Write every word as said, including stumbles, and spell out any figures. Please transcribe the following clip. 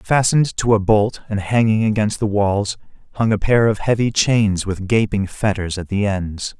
Fastened to a bolt and hanging against the walls hung a pair of heavy chains with gaping fetters at the ends.